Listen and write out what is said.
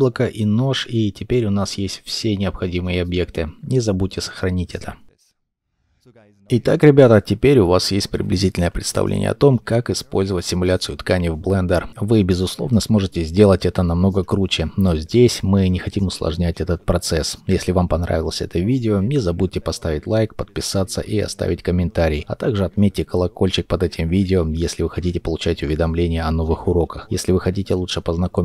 яблоко и нож, и теперь у нас есть все необходимые объекты. Не забудьте сохранить это. Итак, ребята, теперь у вас есть приблизительное представление о том, как использовать симуляцию ткани в Blender. Вы, безусловно, сможете сделать это намного круче, но здесь мы не хотим усложнять этот процесс. Если вам понравилось это видео, не забудьте поставить лайк, подписаться и оставить комментарий, а также отметьте колокольчик под этим видео, если вы хотите получать уведомления о новых уроках. Если вы хотите лучше познакомиться